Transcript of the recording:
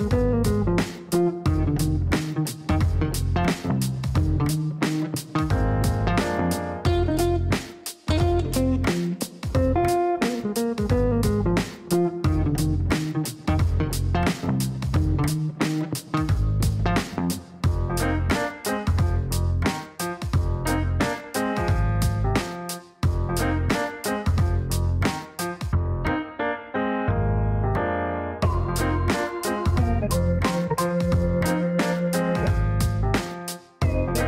(no speech)